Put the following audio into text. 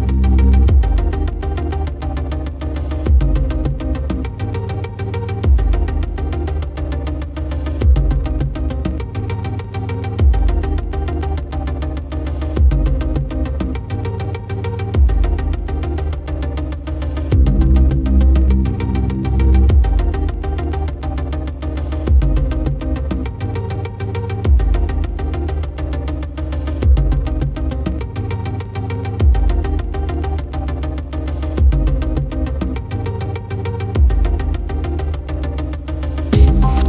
(no speech)